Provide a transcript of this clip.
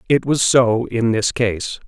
It was so in this case.